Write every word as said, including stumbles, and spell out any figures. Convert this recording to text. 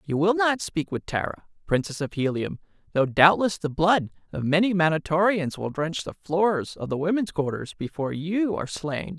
You will not speak with Tara, Princess of Helium, though doubtless the blood of many Manatorians will drench the floors of the women's quarters before you are slain.